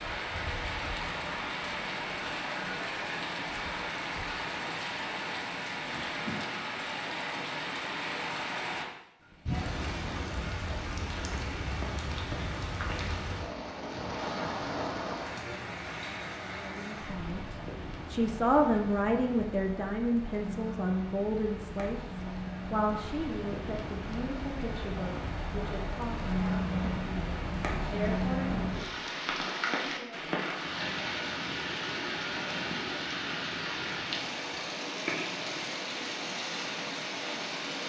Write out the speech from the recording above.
She saw them writing with their diamond pencils on golden slates, while she looked at the beautiful picture book which had taught them.